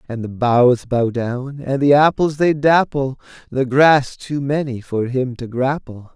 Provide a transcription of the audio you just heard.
and the boughs bow down, and the apples they dapple, the grass too many for him to grapple.